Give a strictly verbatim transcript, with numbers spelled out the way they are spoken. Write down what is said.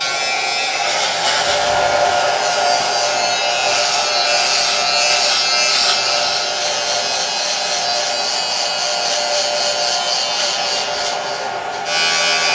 (no speech)